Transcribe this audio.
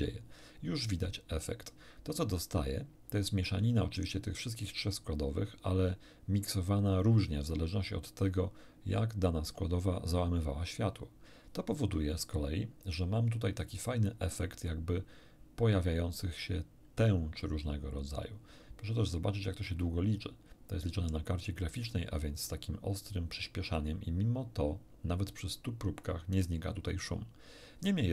dzieje. Już widać efekt. To, co dostaję, to jest mieszanina oczywiście tych wszystkich 3 składowych, ale miksowana różnie w zależności od tego, jak dana składowa załamywała światło. To powoduje z kolei, że mam tutaj taki fajny efekt jakby pojawiających się tęczy różnego rodzaju. Proszę też zobaczyć, jak to się długo liczy. To jest liczone na karcie graficznej, a więc z takim ostrym przyspieszaniem i mimo to nawet przy 100 próbkach nie znika tutaj szum. Niemniej